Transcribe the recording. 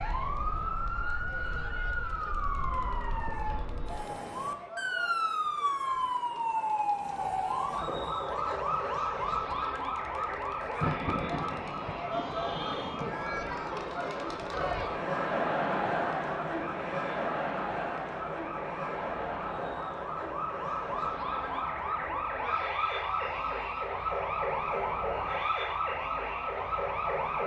(no speech)